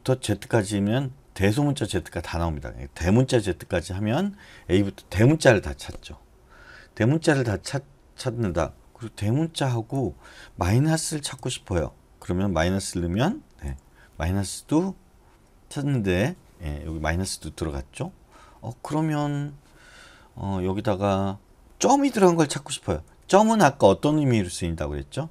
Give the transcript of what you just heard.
Z까지면 대소문자 Z가 다 나옵니다. 대문자 Z까지 하면 A부터 대문자를 다 찾죠. 대문자를 다 찾는다. 그리고 대문자하고 마이너스를 찾고 싶어요. 그러면 마이너스를 넣으면 마이너스도 찾는데 여기 마이너스도 들어갔죠. 그러면 여기다가 점이 들어간 걸 찾고 싶어요. 점은 아까 어떤 의미로 쓰인다고 그랬죠?